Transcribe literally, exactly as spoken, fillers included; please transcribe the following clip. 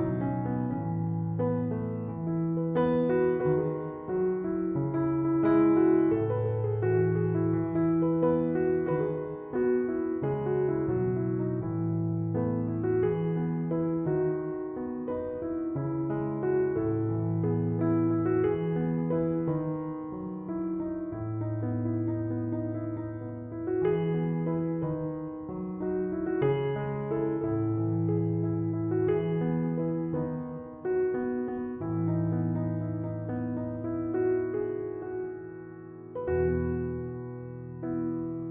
(no speech)